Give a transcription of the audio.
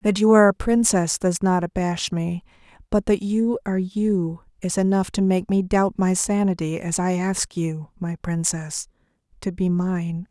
That you are a princess does not abash me, but that you are you is enough to make me doubt my sanity as I ask you, my princess, to be mine.